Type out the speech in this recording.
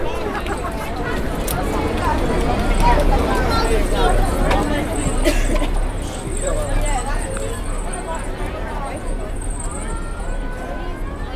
(no speech)